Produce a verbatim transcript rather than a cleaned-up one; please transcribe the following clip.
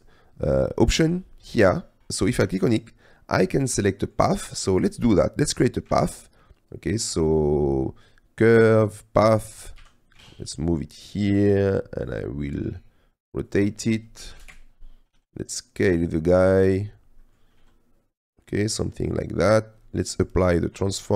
uh, option here. So if I click on it, I can select a path. So let's do that. Let's create a path. Okay, so curve, path. Let's move it here and I will rotate it. Let's scale the guy. Okay, something like that. Let's apply the transform.